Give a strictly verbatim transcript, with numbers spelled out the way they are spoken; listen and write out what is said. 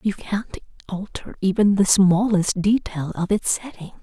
You can't alter even the smallest detail of its setting.